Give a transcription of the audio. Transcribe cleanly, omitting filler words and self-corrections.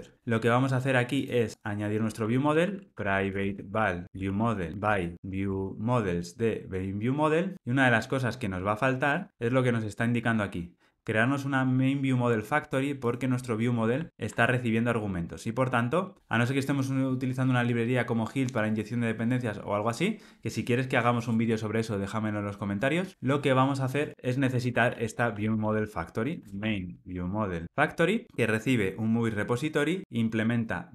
Lo que vamos a hacer aquí es añadir nuestro ViewModel, private val ViewModel by ViewModels de MainViewModel, y una de las cosas que nos va a faltar es lo que nos está indicando aquí. Crearnos una MainViewModel Factory porque nuestro ViewModel está recibiendo argumentos y por tanto, a no ser que estemos utilizando una librería como Hilt para inyección de dependencias o algo así, que si quieres que hagamos un vídeo sobre eso déjamelo en los comentarios, lo que vamos a hacer es necesitar esta ViewModel Factory, MainViewModel Factory, que recibe un movie repository, implementa